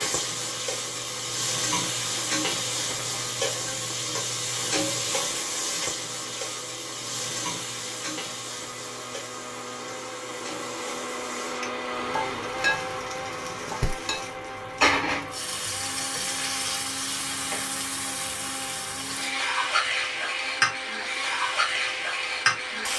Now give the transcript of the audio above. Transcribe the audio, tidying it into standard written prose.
(no speech)